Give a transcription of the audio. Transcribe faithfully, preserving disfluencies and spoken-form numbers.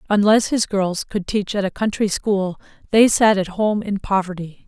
Unless his girls could teach at a country school, they sat at home in poverty.